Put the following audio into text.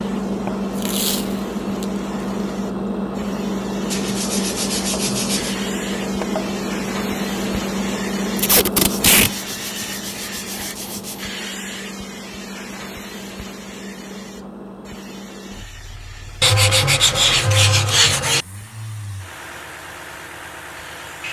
(no speech)